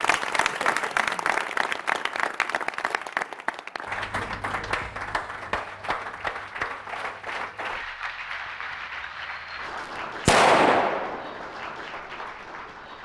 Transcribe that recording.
(no speech)